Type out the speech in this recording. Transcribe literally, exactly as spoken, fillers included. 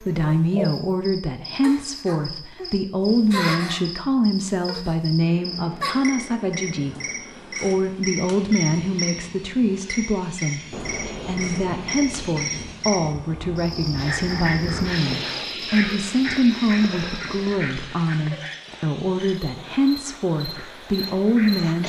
The daimyo ordered that henceforth the old man should call himself by the name of Hanasakajiji, or the old man who makes the trees to blossom, and that henceforth all were to recognize him by his name. And he sent him home with great honor, or ordered that henceforth the old man